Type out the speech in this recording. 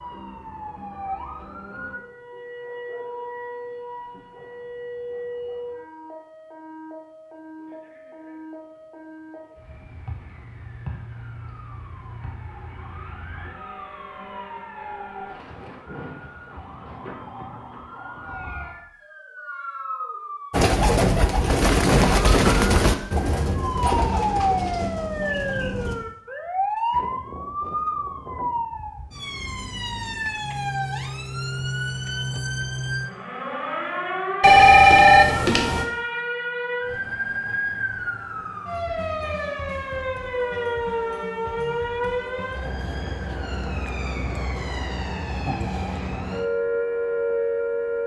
(no speech)